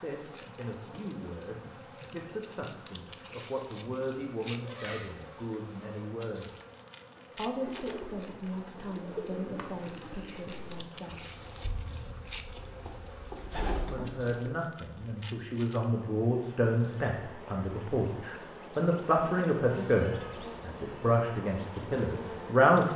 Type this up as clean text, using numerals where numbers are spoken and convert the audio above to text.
This, in a few words, is the substance of what the worthy woman said in a good many words. I will sit there in your time to deliver those pictures myself. But heard nothing until she was on the broad stone step under the porch, when the fluttering of her skirt, as it brushed against the pillar, roused